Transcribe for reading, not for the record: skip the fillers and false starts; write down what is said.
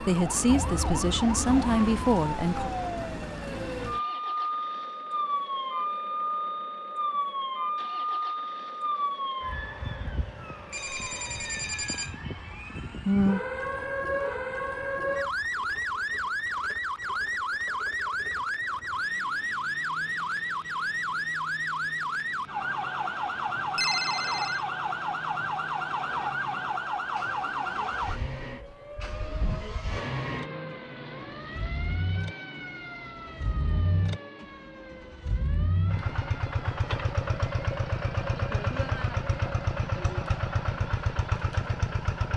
They had seized this position sometime before and